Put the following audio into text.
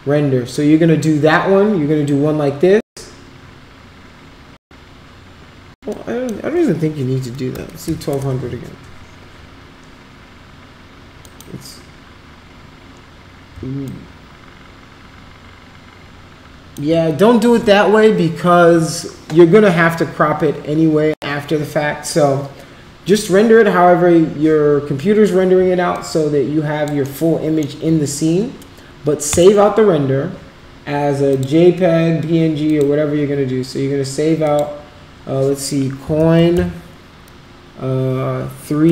render. So you're going to do that one. You're going to do one like this. Well, I don't even think you need to do that. Let's do 1200 again. Yeah, don't do it that way because you're going to have to crop it anyway after the fact. So just render it however your computer's rendering it out so that you have your full image in the scene. But save out the render as a JPEG, PNG, or whatever you're going to do. So you're going to save out, let's see, coin 3